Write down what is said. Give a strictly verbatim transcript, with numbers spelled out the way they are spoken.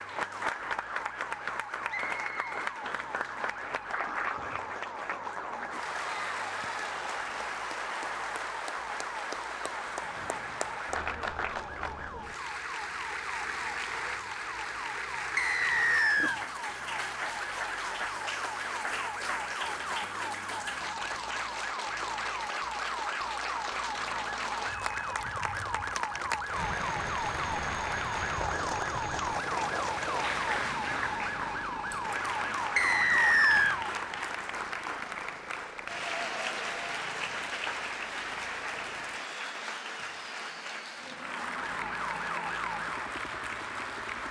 (no speech)